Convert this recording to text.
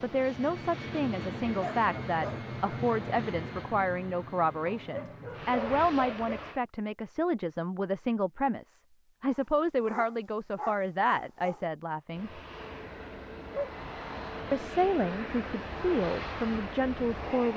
but there is no such thing as a single fact that affords evidence requiring no corroboration. As well might one expect to make a syllogism with a single premise. I suppose they would hardly go so far as that, I said, laughing. The sailing through the field from the gentle forward